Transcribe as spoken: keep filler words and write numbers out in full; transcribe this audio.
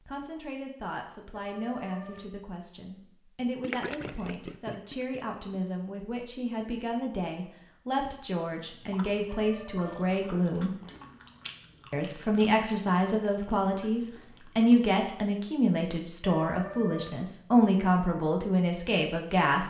Concentrated thought supplied no answer to the question, and it was at this point that the cheery optimism with which he had begun the day left George and gave place to a gray gloom. From the exercise of those qualities, and you get an accumulated store of foolishness only comparable to an escape of gas